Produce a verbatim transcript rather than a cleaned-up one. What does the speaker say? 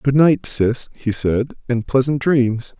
"Good night, sis," he said, "and pleasant dreams."